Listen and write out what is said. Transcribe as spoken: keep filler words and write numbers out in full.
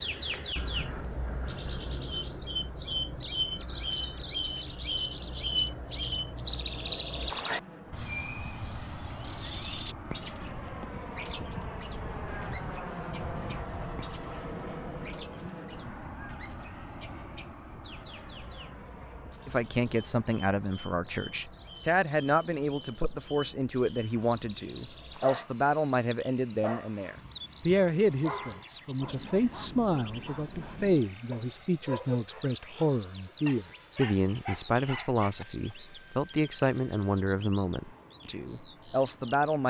If I can't get something out of him for our church. Tad had not been able to put the force into it that he wanted to, else the battle might have ended then and there. Pierre hid his face, from which a faint smile forgot to fade, though his features now expressed horror and fear. Vivian, in spite of his philosophy, felt the excitement and wonder of the moment. Too, else the battle might